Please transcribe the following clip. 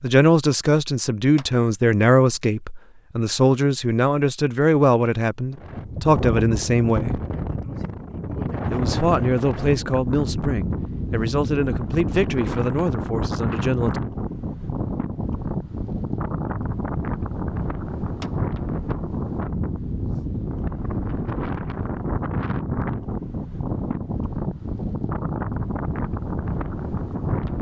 The generals discussed in subdued tones their narrow escape, and the soldiers, who now understood very well what had happened, talked of it in the same way. "It was fought near a little place called Mill Spring. It resulted in a complete victory for the Northern forces under General